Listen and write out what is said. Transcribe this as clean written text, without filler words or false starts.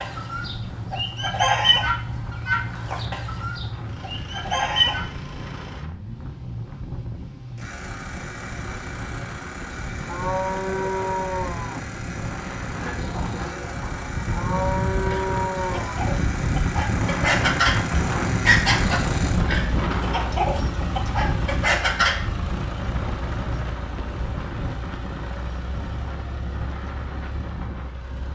(no speech)